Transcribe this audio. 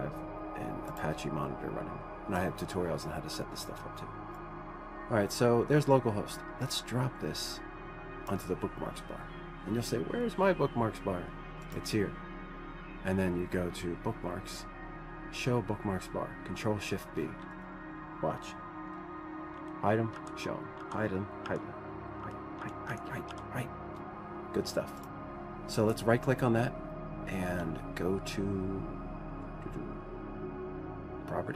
and Apache Monitor running. And I have tutorials on how to set this stuff up too. Alright, so there's localhost. Let's drop this onto the bookmarks bar. And you'll say, where's my bookmarks bar? It's here. And then you go to bookmarks, show bookmarks bar, Control-Shift-B. Watch. Hide them, show them. Hide them, hide them. Hide. Good stuff. So let's right click on that and go to properties.